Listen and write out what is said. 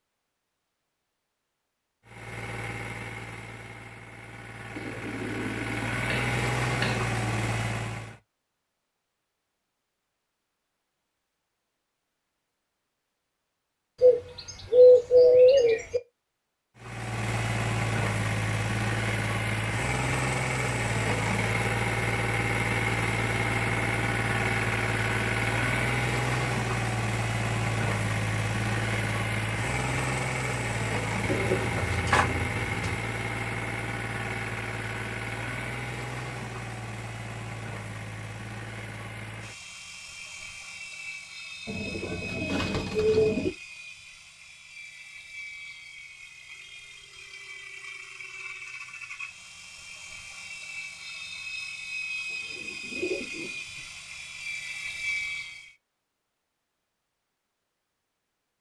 (no speech)